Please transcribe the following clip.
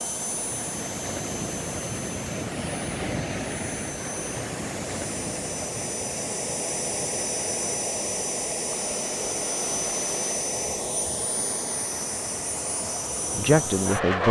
Injected with a